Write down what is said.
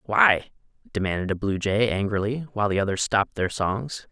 "Why?" demanded a blue jay angrily, while the others stopped their songs.